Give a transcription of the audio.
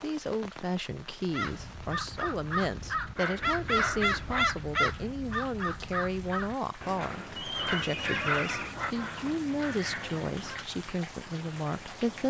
These old-fashioned keys are so immense that it hardly seems possible that any one would carry one off far," conjectured Joyce. "Did you notice, Joyce," she frequently remarked, "that